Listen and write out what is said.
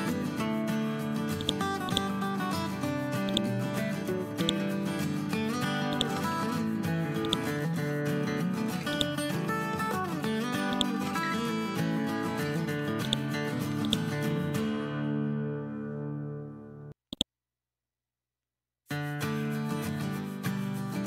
(no speech)